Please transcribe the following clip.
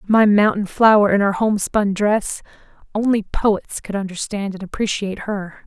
my mountain flower in her homespun dress. Only poets could understand and appreciate her.